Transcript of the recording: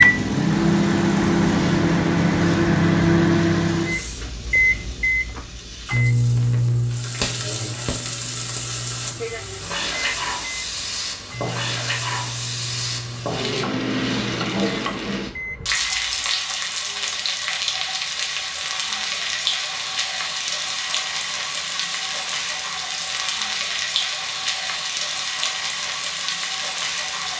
(no speech)